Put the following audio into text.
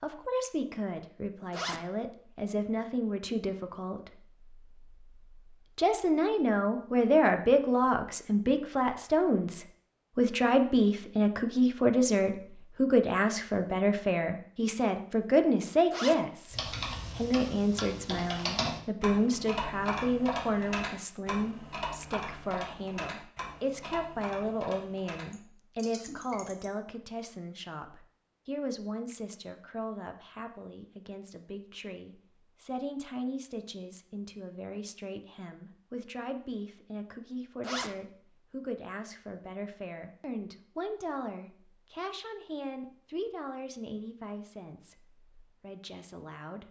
"Of course we could," replied Violet, as if nothing were too difficult. "Jess and I know where there are big logs and big flat stones." With dried beef and a cooky for dessert, who could ask for better fare? He said, "For goodness' sake, yes!" Henry answered, smiling. The broom stood proudly in the corner with a slim stick for a handle. "It's kept by a little old man, and it's called a delicatessen shop." Here was one sister curled up happily against a big tree, setting tiny stitches into a very straight hem. With dried beef and a cooky for dessert, who could ask for better fare? Earned $1. Cash on hand $3.85, read Jess aloud.